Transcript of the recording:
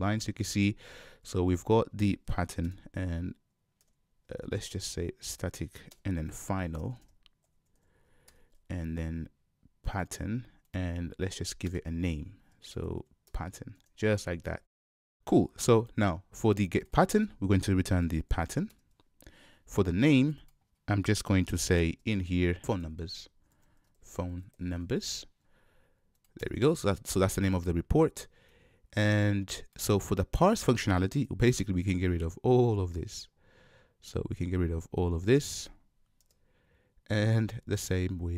lines, you can see. So we've got the pattern, and let's just say static and then final and then pattern, and let's just give it a name. So pattern, just like that. Cool. So now for the get pattern, we're going to return the pattern. For the name, I'm just going to say in here phone numbers. There we go. So that's the name of the report. And so for the parse functionality, basically we can get rid of all of this. So we can get rid of all of this, and the same with